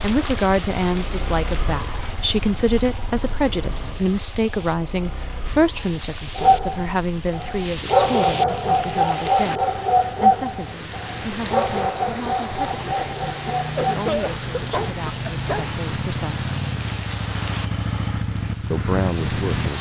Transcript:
And with regard to Anne's dislike of Bath, she considered it as a prejudice and a mistake arising first from the circumstance of her having been 3 years at school there after her mother's death, and secondly, from her happiness did not be perfectly disconnected with the only wishes she could afterwards speculate herself. Though Brown was working